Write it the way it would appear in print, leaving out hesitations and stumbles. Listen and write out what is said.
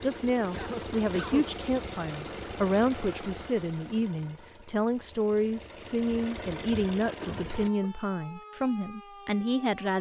Just now, we have a huge campfire around which we sit in the evening, telling stories, singing, and eating nuts of the pinyon pine. From him, and he had rather